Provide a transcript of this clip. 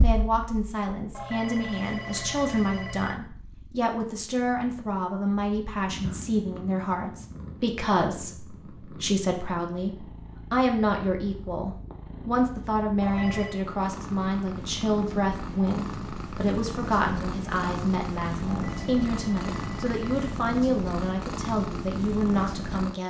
They had walked in silence, hand in hand, as children might have done, yet with the stir and throb of a mighty passion seething in their hearts. "Because," she said proudly, "I am not your equal." Once the thought of Marion drifted across his mind like a chill breath of wind, but it was forgotten when his eyes met Madeleine's. "I came here tonight so that you would find me alone and I could tell you that you were not to come again.